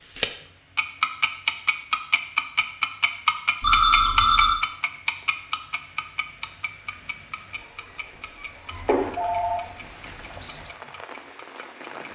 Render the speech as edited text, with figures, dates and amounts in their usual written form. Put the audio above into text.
(no speech)